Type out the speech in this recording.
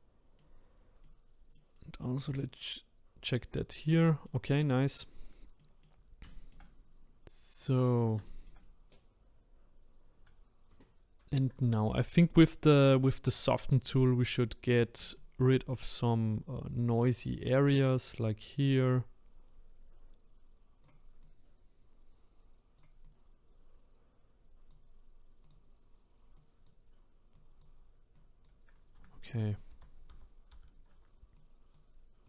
And also let's check that here. Okay, nice. So, and now I think with the soften tool we should get rid of some noisy areas like here. Okay.